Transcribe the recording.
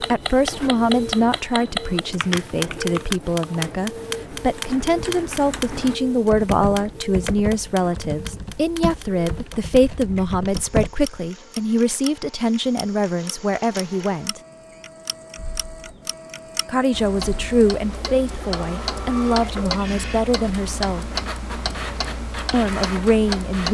At first, Muhammad did not try to preach his new faith to the people of Mecca, but contented himself with teaching the word of Allah to his nearest relatives. In Yathrib, the faith of Muhammad spread quickly, and he received attention and reverence wherever he went. Khadija was a true and faithful wife and loved Muhammad better than herself. A form of rain and